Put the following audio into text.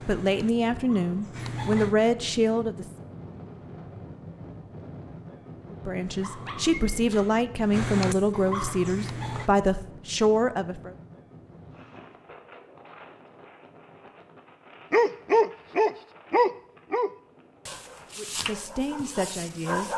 But late in the afternoon, when the red shield of the branches, she perceived a light coming from a little grove of cedars by the shore of a which sustained such ideas